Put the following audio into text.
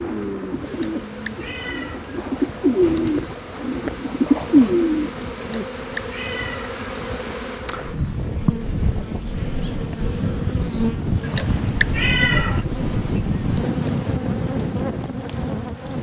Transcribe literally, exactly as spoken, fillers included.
(no speech)